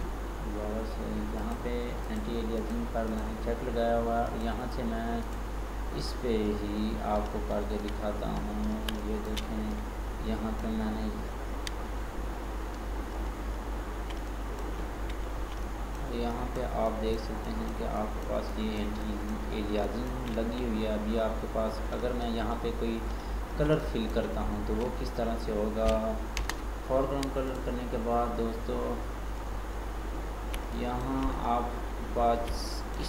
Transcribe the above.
दोबारा से यहाँ पे एंटी एलियासिंग पर मैंने चेक लगाया हुआ, यहाँ से मैं इस पे ही आपको करके दिखाता हूँ। ये देखें यहाँ पे मैंने यहाँ पे आप देख सकते हैं कि आपके पास ये एंटी एलियासिंग लगी हुई है। अभी आपके पास अगर मैं यहाँ पे कोई कलर फिल करता हूँ तो वो किस तरह से होगा। फोरग्राउंड कलर करने के बाद दोस्तों यहाँ आप पास